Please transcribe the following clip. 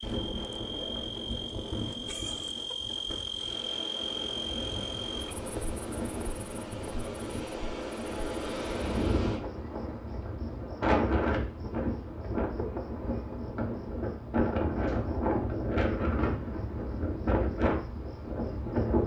(no speech)